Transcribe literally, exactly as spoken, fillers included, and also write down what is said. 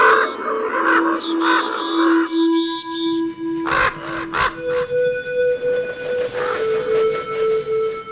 (no speech)